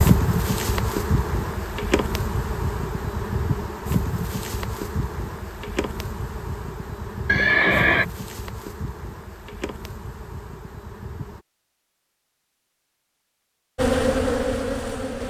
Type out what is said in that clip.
(no speech)